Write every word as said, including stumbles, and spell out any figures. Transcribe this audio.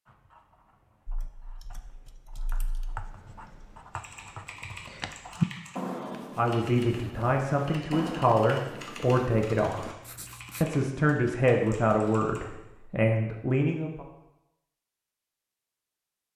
I was either to tie something to his collar or take it off. Francis turned his head without a word, and leaning upon